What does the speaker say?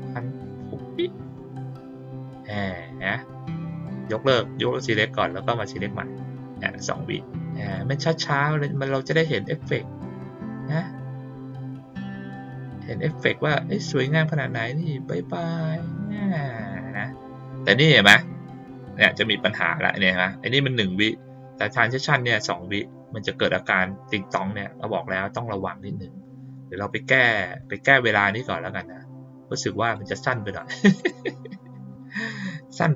ปิ๊บนะยกเลิกselect ก่อนแล้วก็มา select ใหม่2 วิมันช้าๆมันเราจะได้เห็นเอฟเฟกต์นะเห็นเอฟเฟกต์ว่าสวยงามขนาดไหนนี่บายนะแต่นี่เห็นไหมเนี่ยจะมีปัญหาละเนี่ยนะไอ้นี่มัน1 วิแต่ transition เนี่ย2 วิมันจะเกิดอาการติ๊งต้องเนี่ยเราบอกแล้วต้องระวังนิดนึงเดี๋ยวเราไปแก้เวลานี้ก่อนแล้วกันนะรู้สึกว่ามันจะสั้นไปหน่อยสั้น